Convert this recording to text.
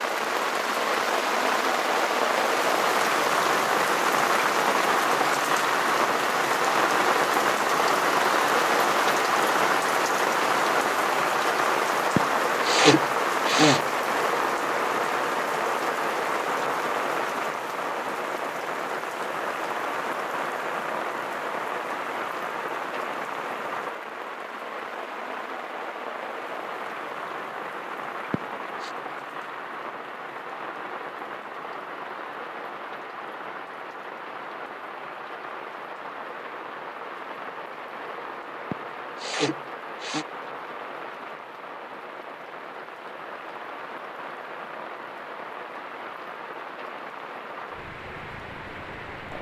(no speech)